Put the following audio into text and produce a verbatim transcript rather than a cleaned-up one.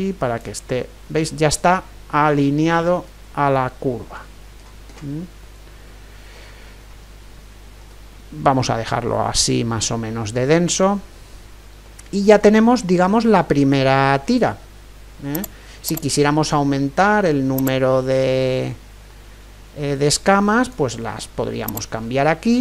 y para que esté, veis, ya está alineado a la curva. Vamos a dejarlo así más o menos de denso y ya tenemos, digamos, la primera tira, ¿eh? Si quisiéramos aumentar el número de, eh, de escamas, pues las podríamos cambiar aquí.